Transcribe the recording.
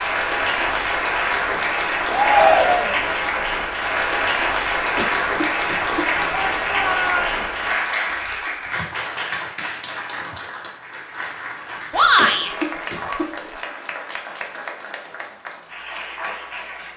Why?